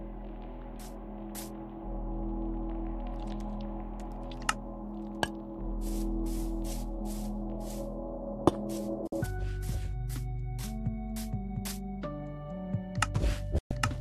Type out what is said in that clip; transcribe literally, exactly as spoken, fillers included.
(no speech)